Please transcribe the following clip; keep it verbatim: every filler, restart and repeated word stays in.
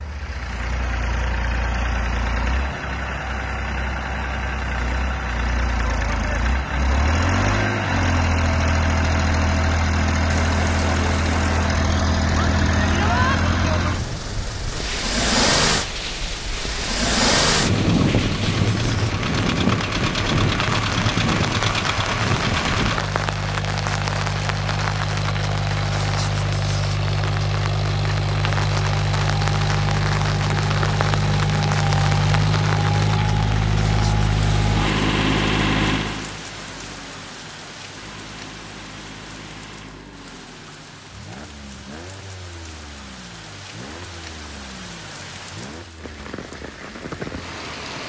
(no speech)